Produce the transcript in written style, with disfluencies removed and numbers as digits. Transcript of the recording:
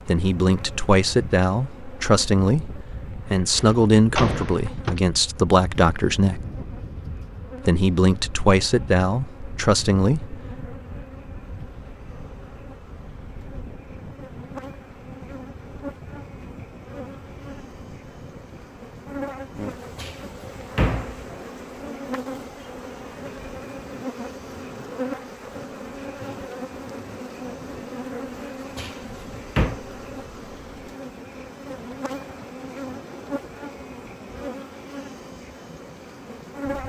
Then he blinked twice at Dal, trustingly, and snuggled in comfortably against the Black Doctor's neck. Then he blinked twice at Dal, trustingly,